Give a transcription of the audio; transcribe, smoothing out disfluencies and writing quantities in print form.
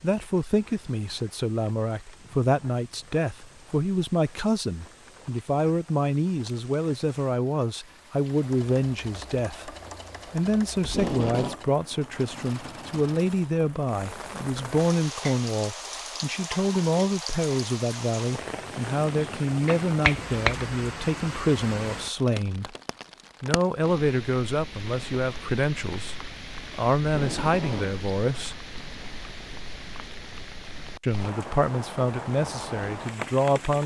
That forthinketh me, said Sir Lamorak, for that knight's death, for he was my cousin, and if I were at mine ease as well as ever I was, I would revenge his death. And then Sir Segwarides brought Sir Tristram to a lady thereby, who was born in Cornwall, and she told him all the perils of that valley, and how there came never knight there that he were taken prisoner or slain. No elevator goes up unless you have credentials. Our man is hiding there, Boris. The departments found it necessary to draw upon